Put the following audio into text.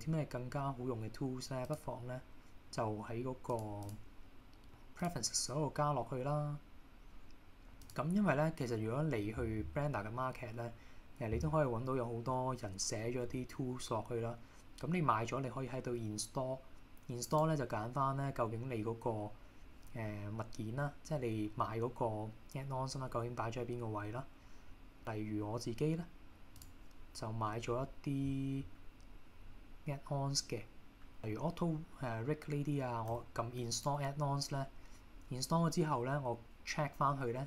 啲咩更加好用嘅 tools 咧，不妨咧就喺嗰個 preferences 嗰度加落去啦。咁因為咧，其實如果你去 Blender 嘅 market 咧，你都可以揾到有好多人寫咗啲 tools 落去啦。咁你買咗，你可以喺度 install 咧就揀翻咧，究竟你嗰個物件啦，即係你買嗰個 add-ons 啦，究竟擺咗喺邊個位啦？例如我自己咧就買咗一啲 add-ons 嘅，例如 auto rig 呢啲啊，我撳 install add-ons 咧 ，install 咗之後咧，我 check 翻去咧